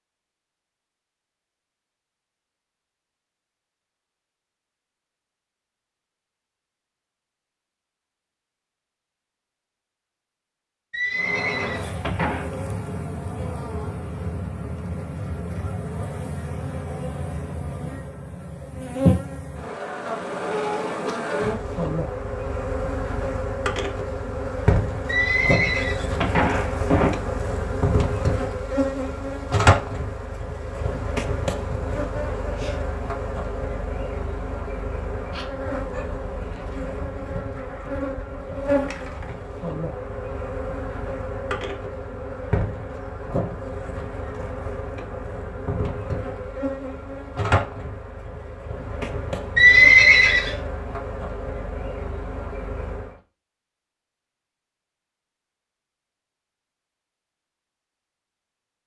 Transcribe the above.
(no speech)